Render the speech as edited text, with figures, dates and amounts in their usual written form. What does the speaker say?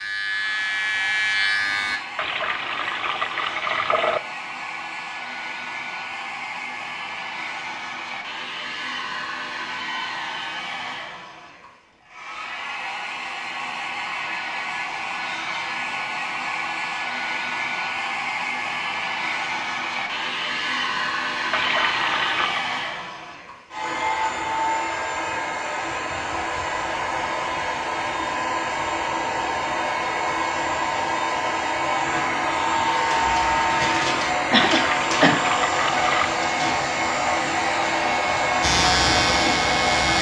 (no speech)